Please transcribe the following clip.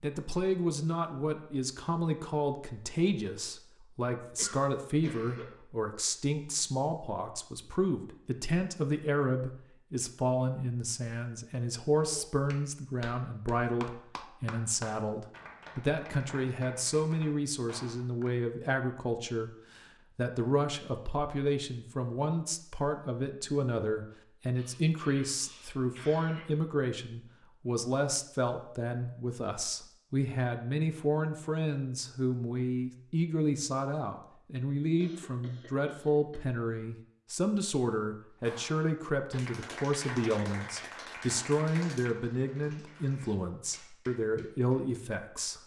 that the plague was not what is commonly called contagious, like scarlet fever or extinct smallpox, was proved. The tent of the Arab is fallen in the sands, and his horse spurns the ground unbridled and unsaddled. But that country had so many resources in the way of agriculture that the rush of population from one part of it to another and its increase through foreign immigration was less felt than with us. We had many foreign friends whom we eagerly sought out and relieved from dreadful penury. Some disorder had surely crept into the course of the elements, destroying their benignant influence, their ill effects.